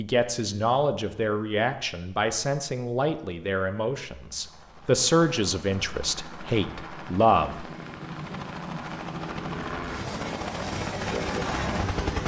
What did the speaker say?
He gets his knowledge of their reaction by sensing lightly their emotions, the surges of interest, hate, love.